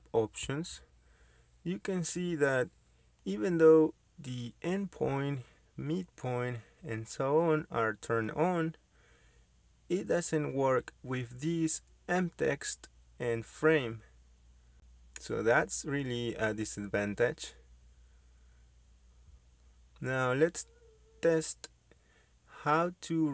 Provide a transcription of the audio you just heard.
options, you can see that even though the endpoint, midpoint, and so on are turned on, it doesn't work with this mText and frame. So that's really a disadvantage. Now let's test how to